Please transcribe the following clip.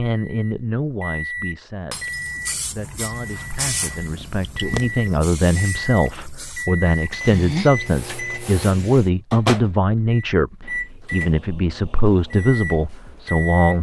can in no wise be said that God is passive in respect to anything other than himself, or that extended substance is unworthy of the divine nature, even if it be supposed divisible, so long